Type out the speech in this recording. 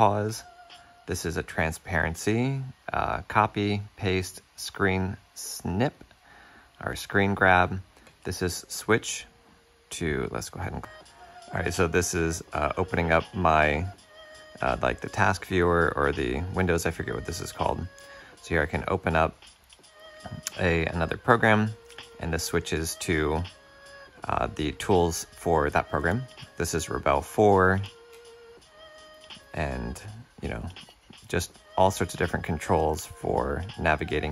pause. This is a transparency, copy, paste, screen snip, or screen grab. This is switch to, let's go ahead and, all right, so this is opening up my, like the task viewer or the windows, I forget what this is called. So here I can open up another program, and this switches to the tools for that program. This is Rebelle 4, and, you know, just all sorts of different controls for navigating